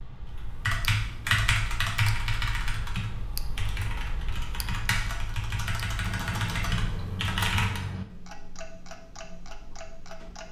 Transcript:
(no speech)